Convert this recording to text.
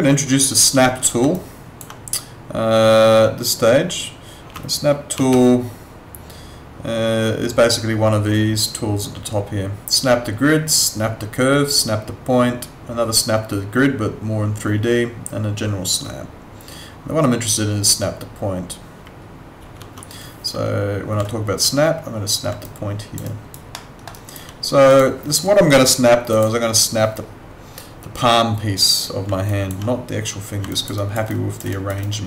Introduce the snap tool at this stage. The snap tool is basically one of these tools at the top here. Snap the grid, snap the curve, snap the point, another snap to the grid but more in 3D, and a general snap. The one I'm interested in is snap the point. So when I talk about snap, I'm going to snap the point here. So this, what I'm going to snap though is I'm going to snap the palm piece of my hand, not the actual fingers, because I'm happy with the arrangement.